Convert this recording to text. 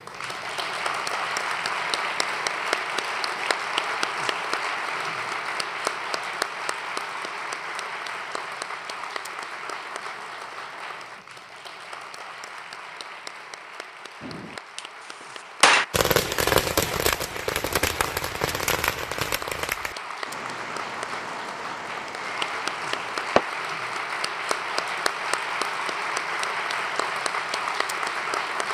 (no speech)